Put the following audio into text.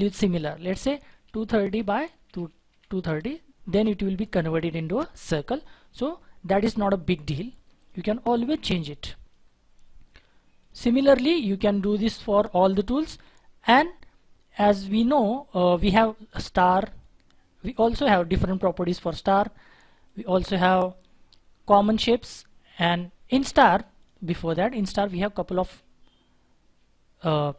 do it similar. Let's say 230 by 230, then it will be converted into a circle. So that is not a big deal, you can always change it. Similarly, you can do this for all the tools, and as we know, we have a star, we also have different properties for star, we also have common shapes, and in star, before that, in star we have couple of